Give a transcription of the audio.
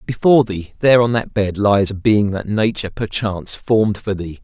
Before thee, there on that bed, lies a being that nature perchance formed for thee.